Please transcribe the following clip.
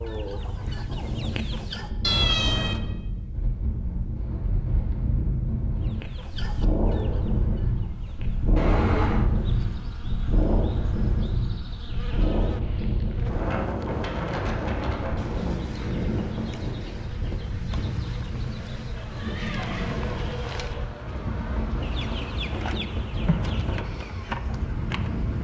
(no speech)